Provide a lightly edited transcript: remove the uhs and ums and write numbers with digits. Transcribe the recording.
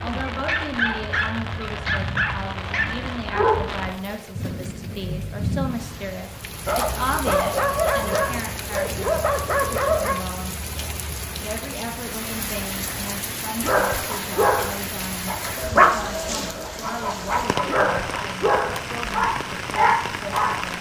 and are both the immediate and the predisposing causes of even the actual diagnosis of this disease are still mysterious. It's obvious and apparent characteristics alone. Every effort was in vain, and as the sun sets to drop away down and